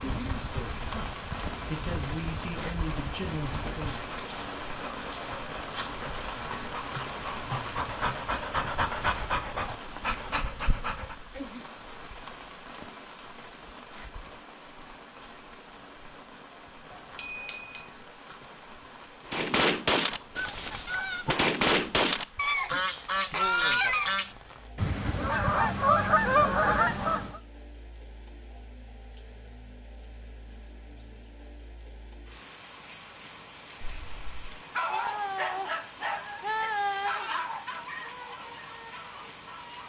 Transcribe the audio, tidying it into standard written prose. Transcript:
so fast because we see only the children playing.